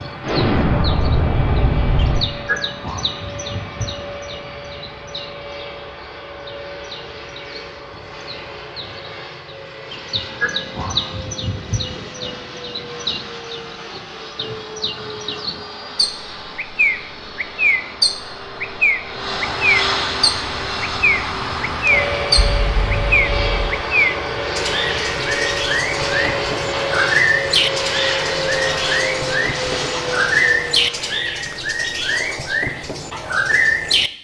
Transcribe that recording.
(no speech)